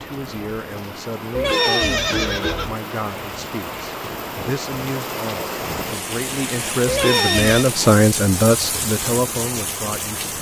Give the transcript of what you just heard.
to his ear, and was suddenly, oh my God, it speaks. This amused all. The greatly interested the man of science, and thus the telephone was brought into